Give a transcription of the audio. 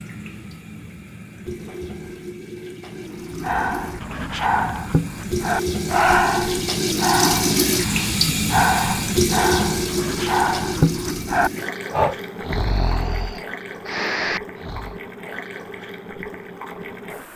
(no speech)